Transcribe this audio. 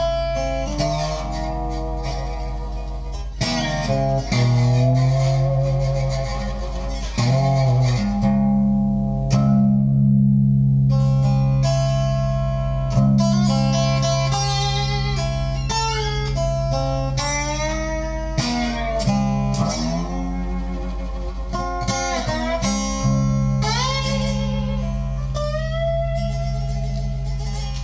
(no speech)